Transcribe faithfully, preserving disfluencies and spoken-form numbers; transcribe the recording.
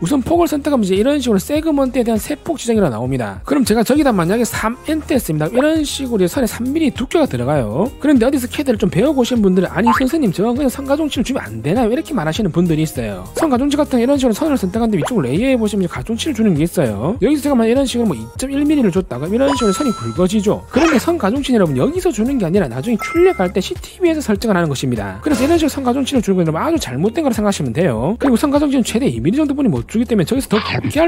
우선 폭을 선택하면 이제 이런 식으로 세그먼트에 대한 세폭 지정이라 나옵니다. 그럼 제가 저기다 만약에 삼 엔터 했습니다. 이런 식으로 선에 삼 밀리미터 두께가 들어가요. 그런데 어디서 캐드를 좀 배워보신 분들은 아니 선생님 저건 그냥 선가중치를 주면 안 되나요? 이렇게 말하시는 분들이 있어요. 선가중치 같은 이런 식으로 선을 선택한 다음에 위쪽으로 레이어해 보시면 가중치를 주는 게 있어요. 여기서 제가 만약 이런 식으로 뭐 이 점 일 밀리미터를 줬다가 이런 식으로 선이 굵어지죠. 그런데 선가중치는 여러분 여기서 주는 게 아니라 나중에 출력할 때 씨티비에서 설정을 하는 것입니다. 그래서 이런 식으로 선가중치를 주는 건 아주 잘못된 거라 생각하시면 돼요. 그리고 선가중치는 최대 이 밀리미터 정도뿐이 못 주기 때문에 저기서 더 굵게 할